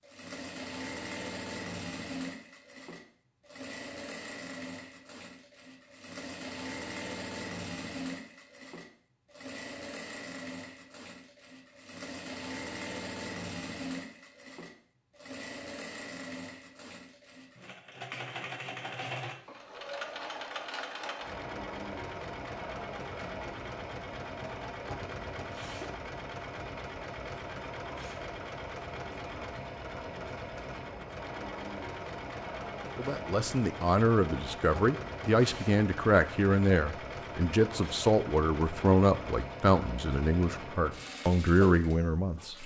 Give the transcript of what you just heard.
That lessened the honor of the discovery. The ice began to crack here and there, and jets of salt water were thrown up like fountains in an English park on dreary winter months.